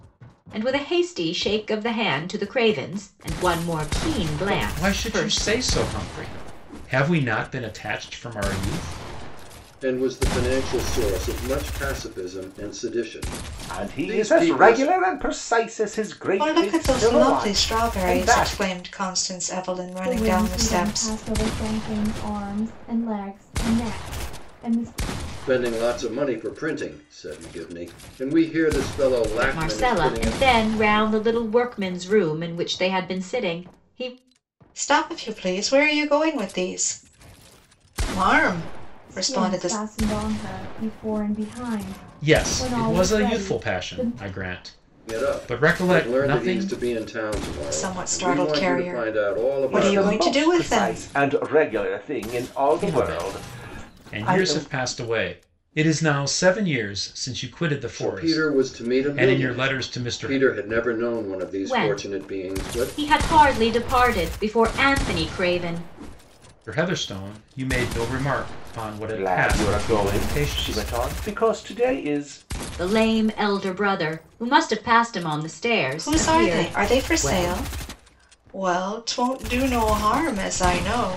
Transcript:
And with a hasty shake of the hand to the Cravens, and one more keen glance... Why should you say so, Humphrey? Have we not been attached from our youth? And was the financial source of much pacifism and sedition. And he is as regular and precise as his great... Oh, look at those lovely strawberries, exclaimed Constance Evelyn, running down the steps. Passed over Franklin's arms and legs and neck. Spending lots of money for printing, said McGivney. And we hear this fellow Lackman Marcella, and then round the little workman's room in which they had been sitting, he... Stop, if you please. Where are you going with these? Marm, responded the... fastened on her, before and behind. Yes, it was a youthful passion, I grant. Get up. But recollect nothing... to be in town tomorrow. Somewhat startled Carrier. What are you going to do with them? And regular thing in all the world. And years have passed away. It is now 7 years since you quitted the forest. So Peter was to meet him. And in your letters to Mr. Peter had never known one of these fortunate beings, but... He had hardly departed before Anthony Craven. For Heatherstone, you made no remark upon what had passed. You are going, she went on, because today is... The lame elder brother, who must have passed him on the stairs. Whose are they? Are they for sale? Well, 'twon't do no harm, as I know.